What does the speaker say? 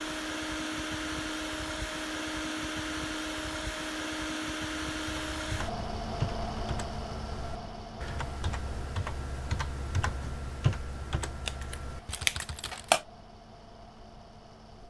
(no speech)